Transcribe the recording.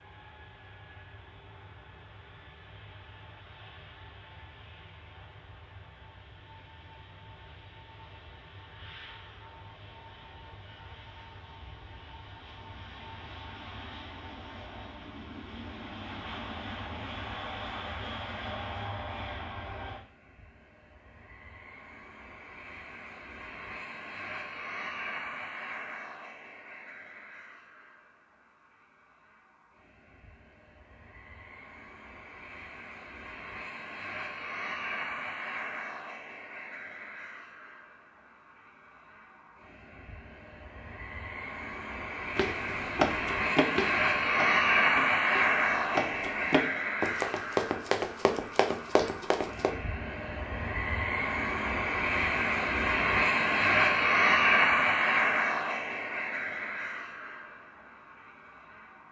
(no speech)